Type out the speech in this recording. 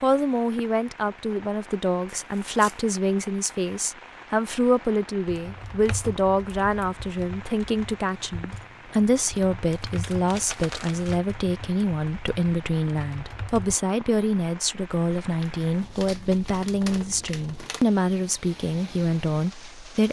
Furthermore, he went up to one of the dogs and flapped his wings in his face and flew up a little way, whilst the dog ran after him, thinking to catch him. And this here bit is the last bit as he'll ever take anyone to In Between Land. For beside Beery Ned stood a girl of 19 who had been paddling in the stream. In a manner of speaking, he went on, they'd